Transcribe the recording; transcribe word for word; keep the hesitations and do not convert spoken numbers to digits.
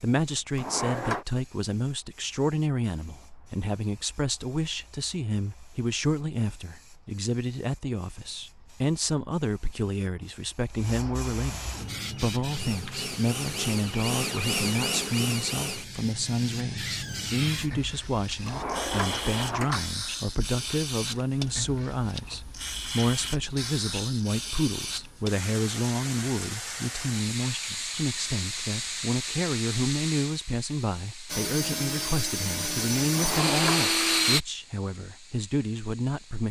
The magistrate said that Tyke was a most extraordinary animal, and having expressed a wish to see him, he was shortly after exhibited at the office, and some other peculiarities respecting him were related. Above all things, never chain a dog where he cannot screen himself from the sun's rays. Injudicious washing and bad drying are productive of running sore eyes, more especially visible in white poodles, where the hair is long and woolly, retaining the moisture, to an extent that, when a carrier whom they knew was passing by, they urgently requested him to remain with them all night, which, however, his duties would not permit.